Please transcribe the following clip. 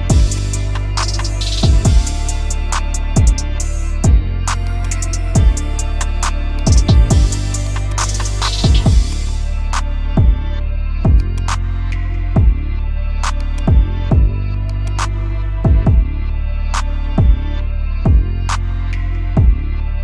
(no speech)